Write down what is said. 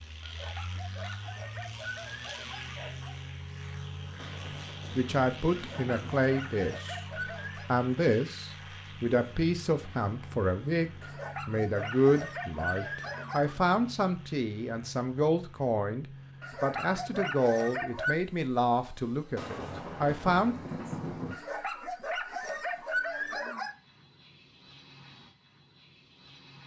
which I put in a clay dish, and this, with a piece of ham for a wick, made a good light. I found some tea and some gold coin, but as to the gold, it made me laugh to look at it. I found